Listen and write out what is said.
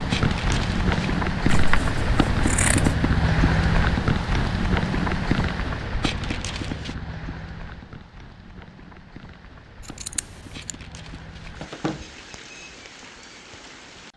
(no speech)